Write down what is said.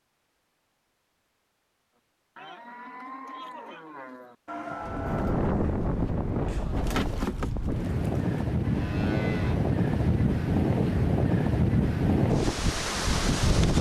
(no speech)